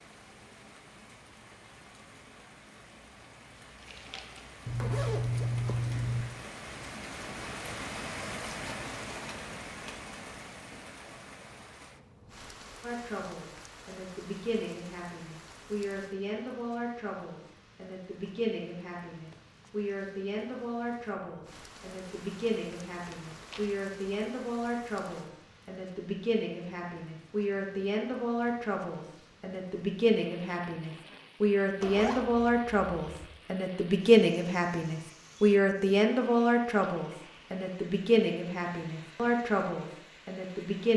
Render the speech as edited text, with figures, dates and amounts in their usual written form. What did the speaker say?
Our trouble, and at the beginning of happiness. We are at the end of all our trouble, and at the beginning of happiness. We are at the end of all our trouble, and at the beginning of happiness. We are at the end of all our trouble, and at the beginning of happiness. We are at the end of all our troubles, and at the beginning of happiness. We are at the end of all our troubles, and at the beginning of happiness. We are at the end of all our troubles, and at the beginning of happiness. All our troubles, and at the beginning